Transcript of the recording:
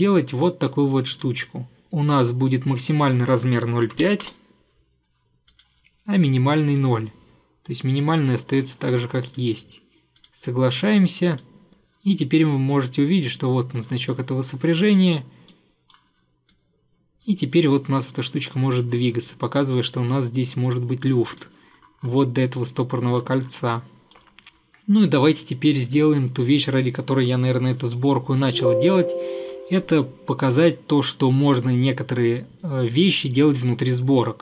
делать вот такую вот штучку. У нас будет максимальный размер 0,5, а минимальный 0. То есть минимальный остается так же, как есть. Соглашаемся. И теперь вы можете увидеть, что вот он, значок этого сопряжения. И теперь вот у нас эта штучка может двигаться, показывая, что у нас здесь может быть люфт. Вот до этого стопорного кольца. Ну и давайте теперь сделаем ту вещь, ради которой я, наверное, эту сборку и начал делать. Это показать то, что можно некоторые вещи делать внутри сборок.